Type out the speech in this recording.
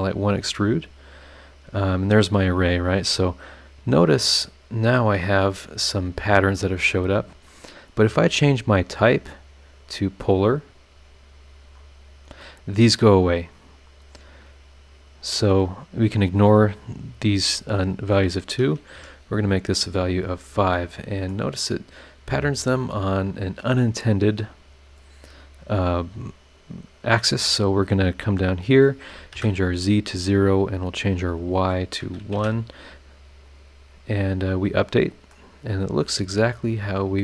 at 1 extrude. And there's my array, right? So notice now I have some patterns that have showed up. But if I change my type to polar, these go away. So we can ignore these values of 2. We're going to make this a value of 5. And notice it patterns them on an unintended axis. So we're going to come down here, change our Z to 0, and we'll change our Y to 1. And we update. And it looks exactly how we